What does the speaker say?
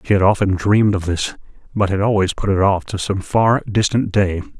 He had often dreamed of this, but had always put it off to some far distant day